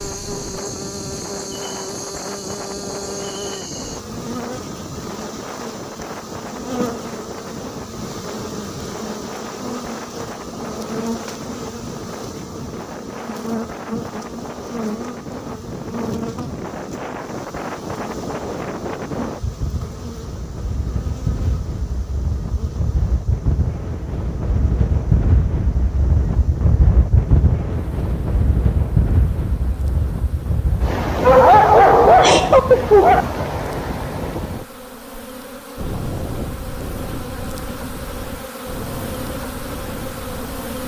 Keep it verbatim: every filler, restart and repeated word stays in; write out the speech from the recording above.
(no speech)